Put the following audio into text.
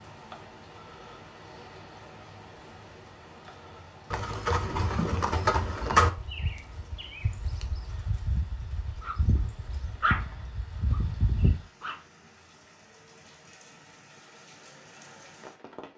(no speech)